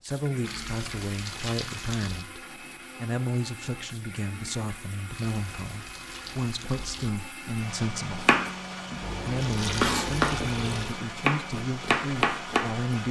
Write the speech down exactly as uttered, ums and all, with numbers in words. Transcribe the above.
Several weeks passed away in quiet retirement, and Emily's affliction began to soften into melancholy, when it was quite still and insensible. And Emily had the strength of mind that refused to yield to grief while any